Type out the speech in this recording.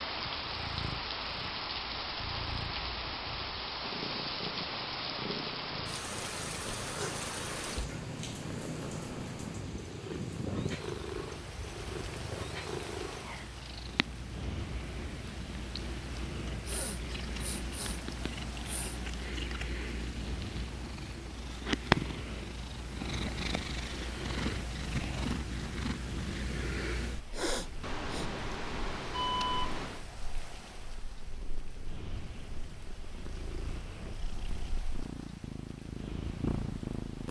(no speech)